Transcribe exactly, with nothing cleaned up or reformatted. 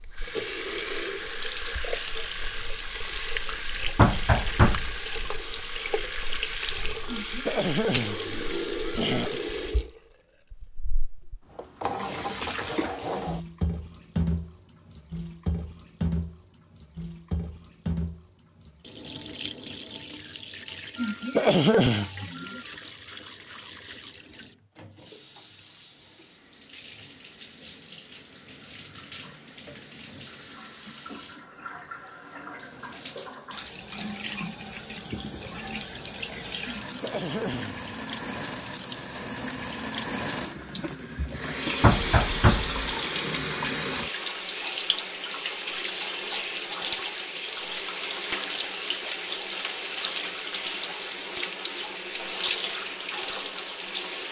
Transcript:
(no speech)